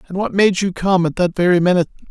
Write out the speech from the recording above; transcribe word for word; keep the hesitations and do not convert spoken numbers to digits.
And what made you come at that very minute?